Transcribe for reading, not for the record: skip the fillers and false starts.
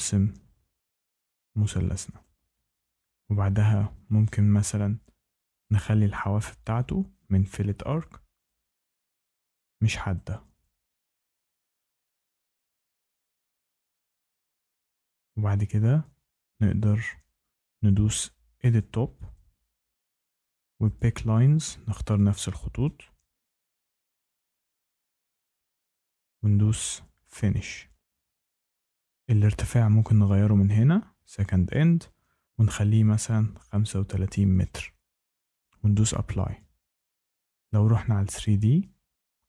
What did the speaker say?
نرسم مثلثنا، وبعدها ممكن مثلا نخلي الحواف بتاعته من فيلت ارك مش حادة، وبعد كده نقدر ندوس edit top وpick lines، نختار نفس الخطوط وندوس finish. الارتفاع ممكن نغيره من هنا second end ونخليه مثلا 35 متر وندوس apply. لو رحنا على 3D